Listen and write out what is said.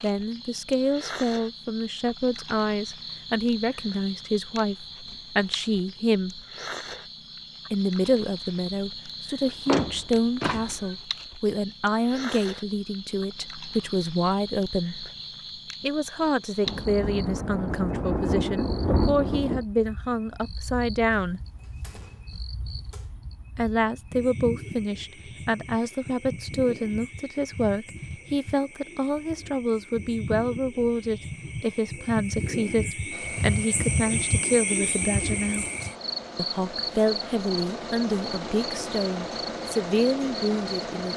Then the scales fell from the shepherd's eyes, and he recognized his wife, and she him. In the middle of the meadow stood a huge stone castle, with an iron gate leading to it, which was wide open. It was hard to think clearly in his uncomfortable position, for he had been hung upside down. At last they were both finished, and as the rabbit stood and looked at his work, he felt that all his troubles would be well rewarded if his plan succeeded, and he could manage to kill the wicked badger now. The hawk fell heavily under a big stone, severely wounded in the